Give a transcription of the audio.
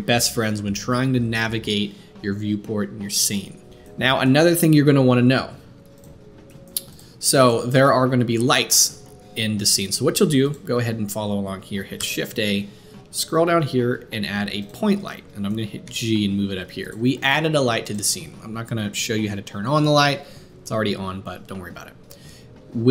best friends when trying to navigate your viewport and your scene. Now, another thing you're going to want to know. So there are going to be lights in the scene. So what you'll do, go ahead and follow along here, hit Shift A, scroll down here and add a point light. And I'm going to hit G and move it up here. We added a light to the scene. I'm not going to show you how to turn on the light. It's already on, but don't worry about it.